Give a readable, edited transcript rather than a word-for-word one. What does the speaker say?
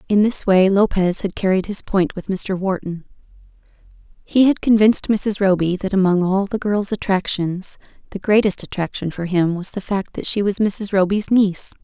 In this way Lopez had carried his point with Mr. Wharton. He had convinced Mrs. Roby that among all the girl's attractions, the greatest attraction for him was the fact that she was Mrs. Roby's niece,